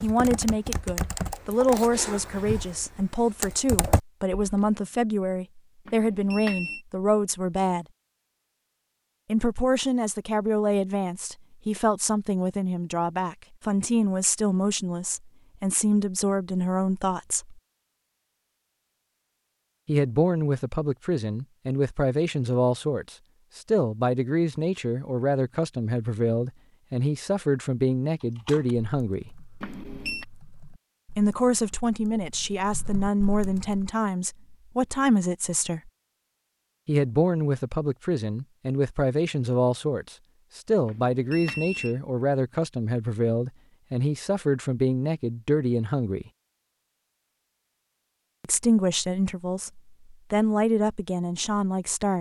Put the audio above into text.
He wanted to make it good. The little horse was courageous and pulled for 2, but it was the month of February. There had been rain. The roads were bad. In proportion as the cabriolet advanced, he felt something within him draw back. Fantine was still motionless and seemed absorbed in her own thoughts. He had borne with the public prison and with privations of all sorts. Still, by degrees nature, or rather custom, had prevailed, and he suffered from being naked, dirty, and hungry. In the course of 20 minutes she asked the nun more than 10 times, "What time is it, sister?" He had borne with the public prison and with privations of all sorts. Still, by degrees nature, or rather custom, had prevailed, and he suffered from being naked, dirty, and hungry. Extinguished at intervals, then lighted up again and shone like stars.